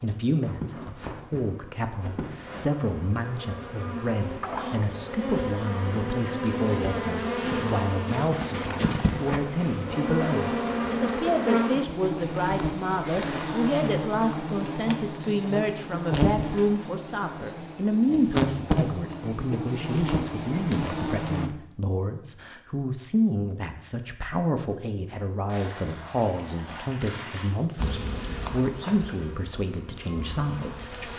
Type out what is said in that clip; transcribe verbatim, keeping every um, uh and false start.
In a few minutes a cold capon, several manchets of bread, and a stoup of wine were placed before Walter, while mouse-rats were attending to below. It appeared that this was the bride's mother, who had at last consented to emerge from a back room for supper. In the meantime Edward opened negotiations with many of the threatened lords, who, seeing that such powerful aid had arrived for the cause of the Countess of Montforts, were easily persuaded to change sides.